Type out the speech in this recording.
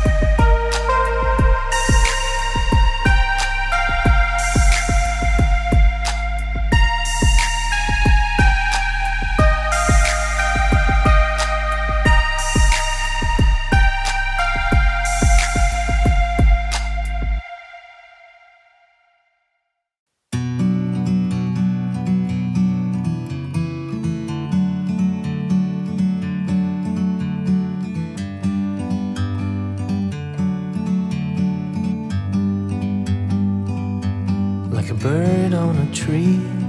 Like a bird on a tree,